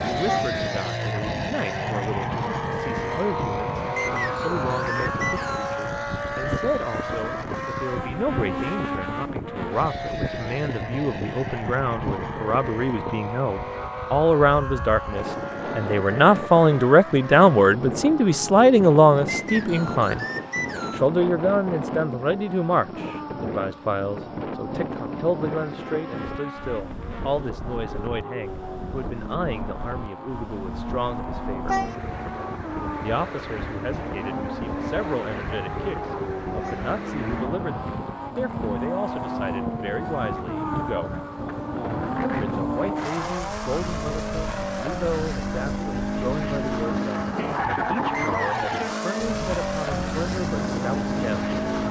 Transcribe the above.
He whispered to Dot that it would be nice for a little humans to see some other humans being so long amongst the Fish creatures, and said also that there would be no great danger in hopping to a rock that would command a view of the open ground where the corroboree was being held. All around was darkness, and they were not falling directly downward, but seemed to be sliding along a steep incline. "Shoulder your gun and stand ready to march," advised Files. So Tik-Tok held the gun straight and stood still. All this noise annoyed Hank, who had been eyeing the army of Oogaboo with strong disfavor. The officers who hesitated received several energetic kicks, but could not see who delivered them. Therefore, they also decided, very wisely, to go. With the white daisy, golden elephant, bluebell, and daffodils growing by the roadside, each flower had its firmly set upon its slender but stout stem.